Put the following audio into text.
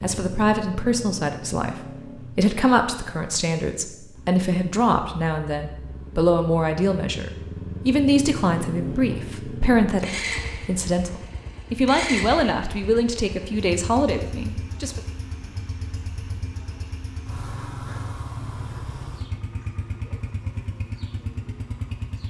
As for the private and personal side of his life, it had come up to the current standards, and if it had dropped, now and then, below a more ideal measure, even these declines had been brief, parenthetic, incidental. If you like me well enough to be willing to take a few days holiday with me, just for...